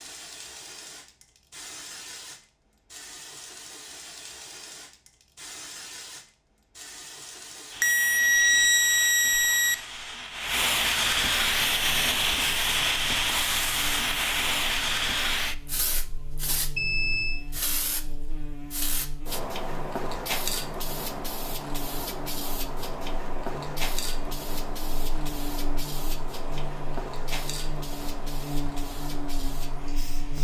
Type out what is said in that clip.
(no speech)